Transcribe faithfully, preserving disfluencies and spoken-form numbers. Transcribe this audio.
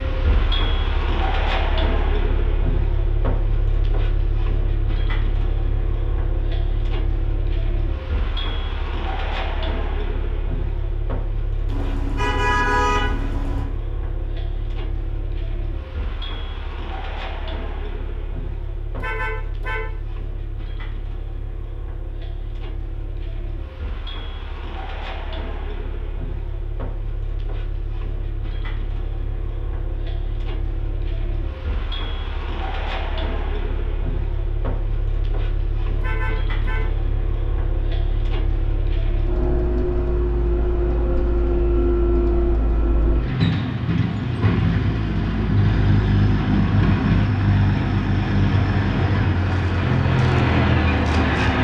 (no speech)